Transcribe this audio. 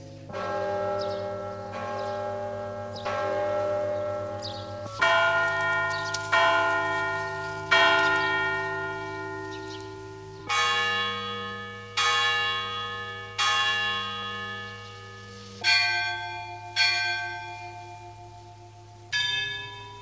(no speech)